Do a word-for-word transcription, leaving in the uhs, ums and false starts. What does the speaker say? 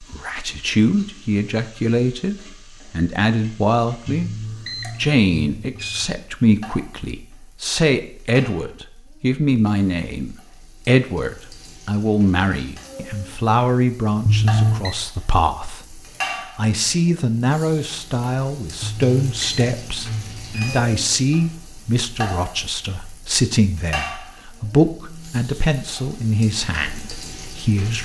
"Gratitude?" he ejaculated, and added wildly, "Jane, accept me quickly. Say, Edward, give me my name. Edward, I will marry." And flowery branches across the path. I see the narrow stile with stone steps, and I see Mister Rochester sitting there, a book and a pencil in his hand. He is